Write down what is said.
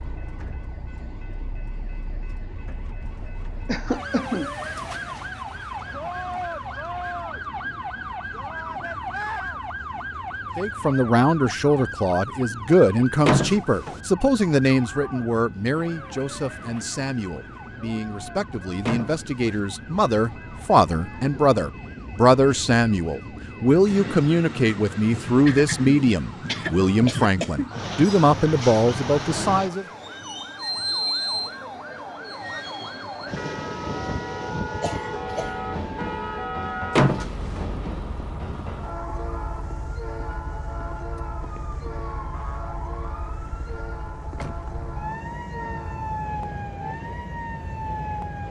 Steak from the round or shoulder clawed is good and comes cheaper. Supposing the names written were Mary, Joseph, and Samuel, being respectively the investigator's mother, father, and brother. Brother Samuel, will you communicate with me through this medium? William Franklin. Do them up into balls about the size of...